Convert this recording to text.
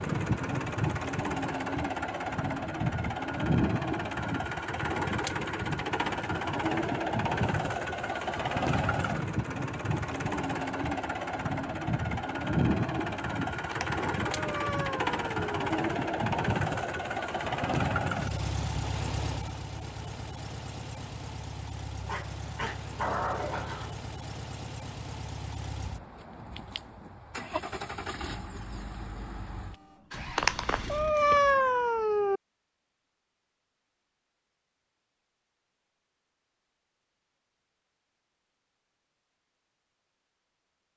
(no speech)